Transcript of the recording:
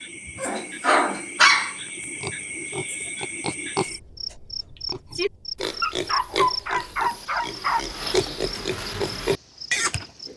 (no speech)